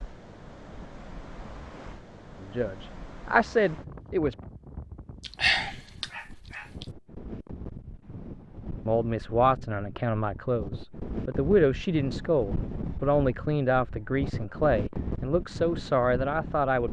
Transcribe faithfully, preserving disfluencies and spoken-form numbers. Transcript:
Judge, I said it was... Old Miss Watson on account of my clothes, but the widow, she didn't scold, but only cleaned off the grease and clay, and looked so sorry that I thought I would